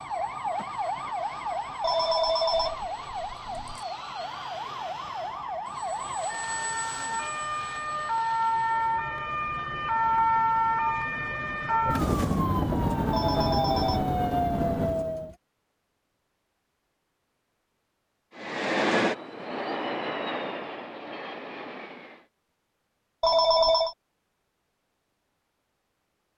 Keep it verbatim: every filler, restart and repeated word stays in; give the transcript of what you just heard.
(no speech)